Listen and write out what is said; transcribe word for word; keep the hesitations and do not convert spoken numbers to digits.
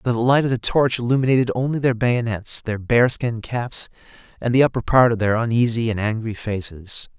The light of the torch illuminated only their bayonets, their bearskin caps, and the upper part of their uneasy and angry faces.